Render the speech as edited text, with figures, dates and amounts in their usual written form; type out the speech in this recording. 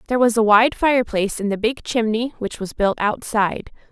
There was a wide fireplace in the big chimney, which was built outside.